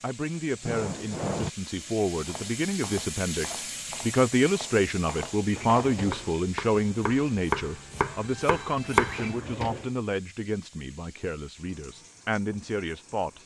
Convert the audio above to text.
I bring the apparent inconsistency forward at the beginning of this appendix because the illustration of it will be farther useful in showing the real nature of the self-contradiction which is often alleged against me by careless readers and in serious thought.